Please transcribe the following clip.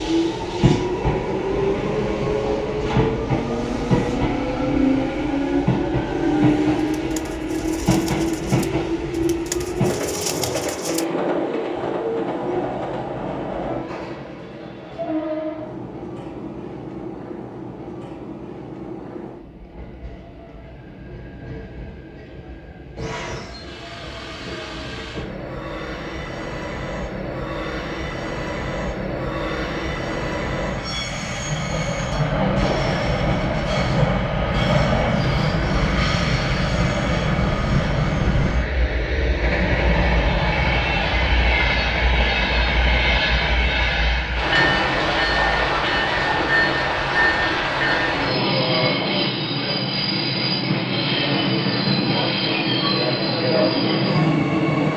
(no speech)